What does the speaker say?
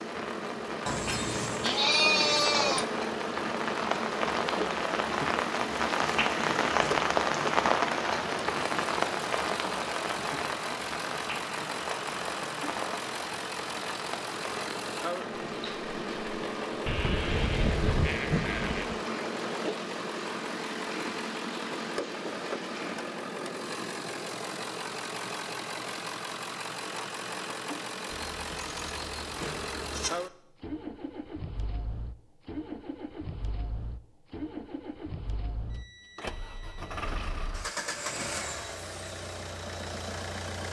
(no speech)